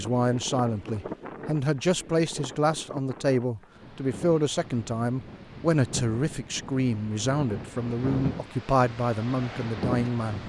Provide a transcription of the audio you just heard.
wine silently, and had just placed his glass on the table to be filled a second time when a terrific scream resounded from the room occupied by the monk and the dying man.